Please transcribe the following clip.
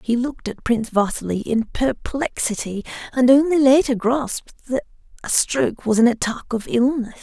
He looked at Prince Vasily in perplexity, and only later grasped that a stroke was an attack of illness.